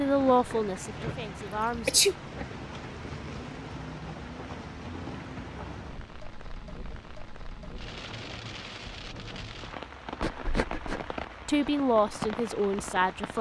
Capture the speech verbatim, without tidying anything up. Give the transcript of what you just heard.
The lawfulness of defensive arms. Achoo. To be lost in his own sad reflection.